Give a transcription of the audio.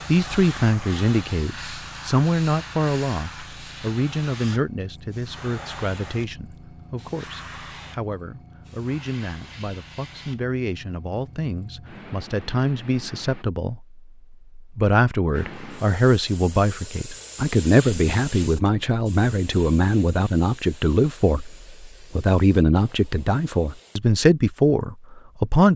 These three factors indicate, somewhere not far aloft, a region of inertness to this earth's gravitation. Of course, however, a region that, by the flux and variation of all things, must at times be susceptible. But afterward, our heresy will bifurcate. I could never be happy with my child married to a man without an object to live for, without even an object to die for. It has been said before, upon